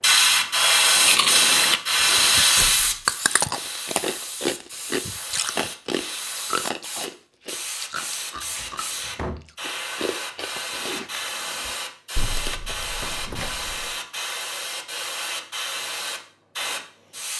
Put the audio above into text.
(no speech)